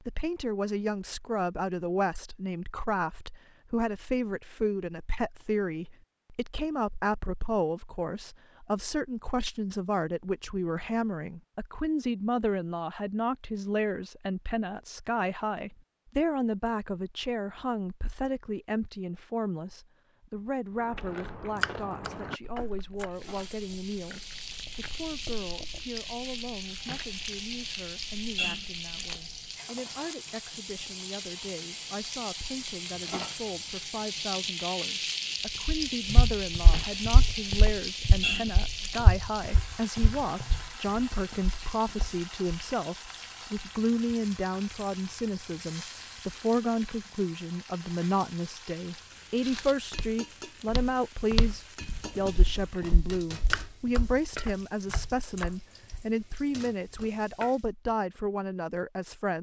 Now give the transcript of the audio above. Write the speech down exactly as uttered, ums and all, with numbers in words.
The painter was a young scrub out of the West named Kraft, who had a favorite food and a pet theory. It came up apropos, of course, of certain questions of art at which we were hammering. A quinzied mother-in-law had knocked his lares and penates sky high. There on the back of a chair hung, pathetically empty and formless, the red wrapper with black dots that she always wore while getting the meals. The poor girl, here all alone with nothing to amuse her, and me acting that way. In an art exhibition the other day, I saw a painting that had been sold for five thousand dollars. A quinzied mother-in-law had knocked his lares and penates sky high. As he walked, John Perkins prophesied to himself, with gloomy and downtrodden cynicism, the foregone conclusion of the monotonous day. eighty-first Street, let him out, please, yelled the shepherd in blue. We embraced him as a specimen, and in three minutes we had all but died for one another as friends.